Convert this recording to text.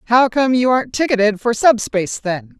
How come you aren't ticketed for subspace then?